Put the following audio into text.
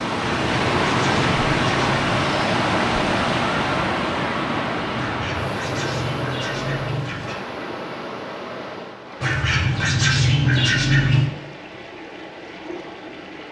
(no speech)